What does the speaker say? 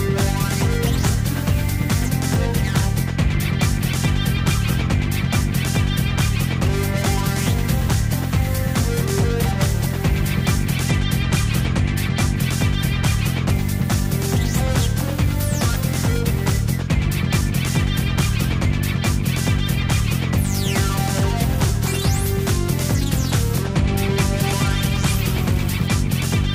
(no speech)